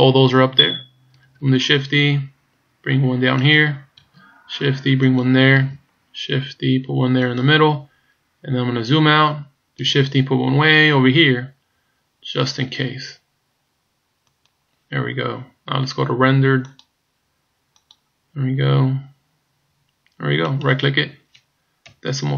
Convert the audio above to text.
all those are up there. I'm going to Shift D, bring one down here, Shift D, bring one there, Shift D, put one there in the middle, and then I'm going to zoom out, do Shift D, put one way over here, just in case. There we go. Now let's go to rendered. There we go. There we go. Right click it, decimal